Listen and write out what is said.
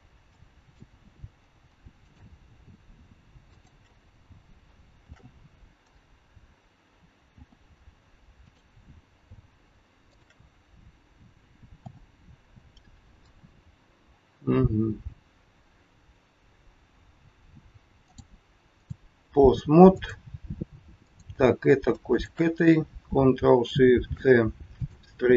Postmod. Так, это кость к этой. Ctrl-Shift-C.